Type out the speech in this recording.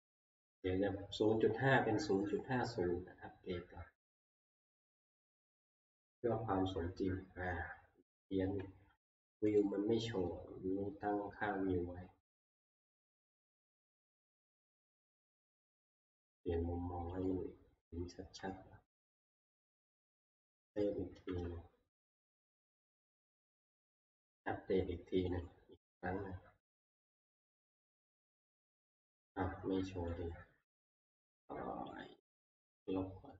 เดี๋ยวจะ 0.5 เป็น 0.50 นะครับเกตก่อนเพื่อความสมจริงเขียนวิวมันไม่โชว์นี่ตั้งค่าวิวไว้เปลี่ยนมุมมองให้เห็นชัดๆเซฟอีกทีอัปเดตอีกทีนึงอีกครั้งนึงไม่โชว์ดีลบก่อน